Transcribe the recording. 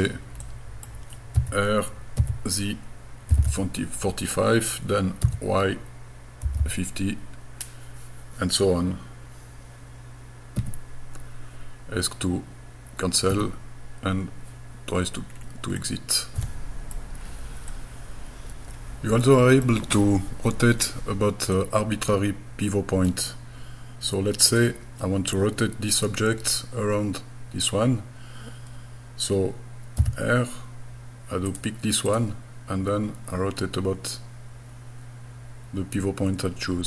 RZ45, then Y50, and so on. Ask to cancel and tries to exit. You also are able to rotate about arbitrary pivot point. So let's say I want to rotate this object around this one. So R, I do pick this one and then I rotate about the pivot point I choose.